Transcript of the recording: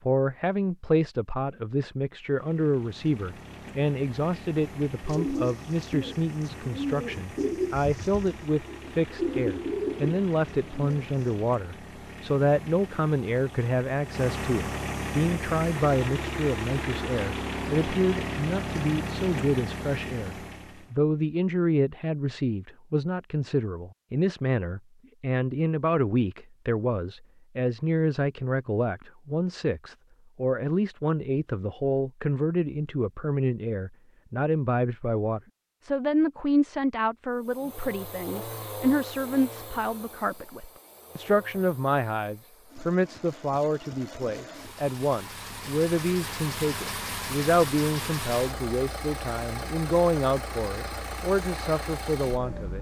for having placed a pot of this mixture under a receiver, and exhausted it with a pump of Mr. Smeaton's construction, I filled it with fixed air, and then left it plunged under water, so that no common air could have access to it. Being tried by a mixture of nitrous air, it appeared not to be so good as fresh air, though the injury it had received was not considerable. In this manner, and in about a week, there was, as near as I can recollect, 1/6, or at least 1/8 of the whole converted into a permanent air, not imbibed by water. So then the queen sent out for her little pretty things, and her servants piled the carpet with them. Construction of my hives permits the flour to be placed at once where the bees can take it, without being compelled to waste their time in going out for it, or to suffer for the want of it.